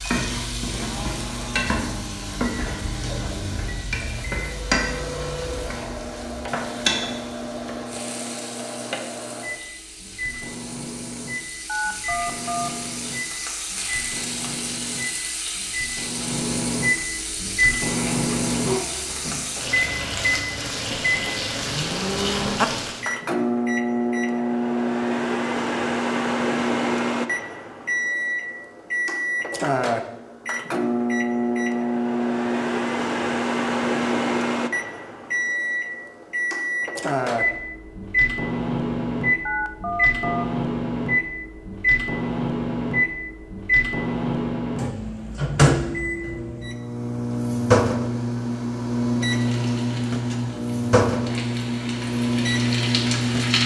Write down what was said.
(no speech)